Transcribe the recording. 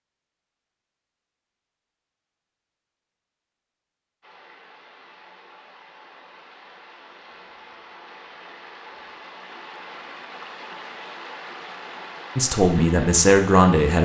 told me that Messer Grande had